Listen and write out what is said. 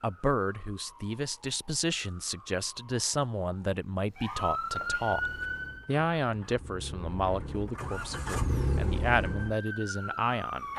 a bird whose thievish disposition suggested to someone that it might be taught to talk. The ion differs from the molecule the corpse formed, and the atom in that it is an ion,